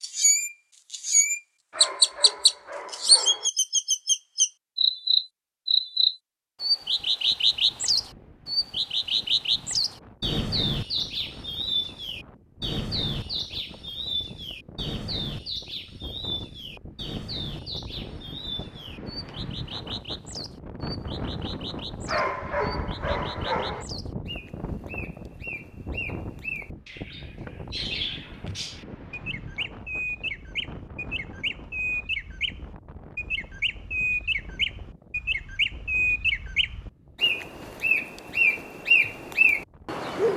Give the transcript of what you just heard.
(no speech)